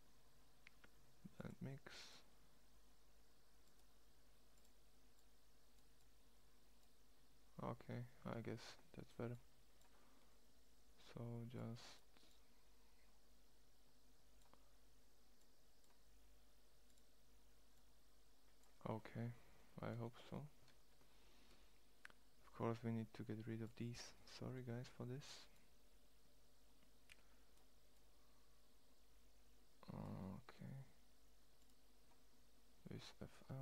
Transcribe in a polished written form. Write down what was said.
Blend mix. Okay, I guess that's better. So just okay, I hope so. Of course we need to get rid of these. Sorry guys for this. Okay. With FL.